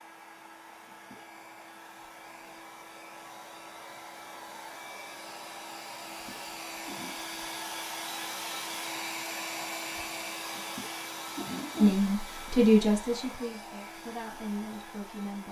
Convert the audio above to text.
To do justice, she please put out any old Pokemon